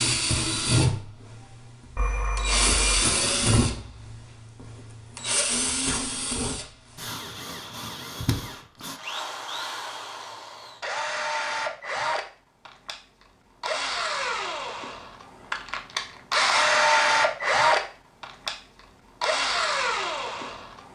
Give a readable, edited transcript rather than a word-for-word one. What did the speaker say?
(no speech)